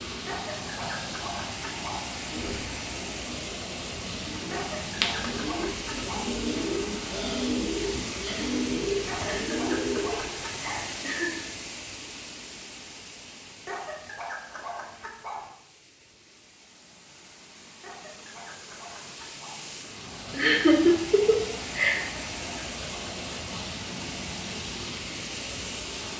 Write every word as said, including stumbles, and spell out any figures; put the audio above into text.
(no speech)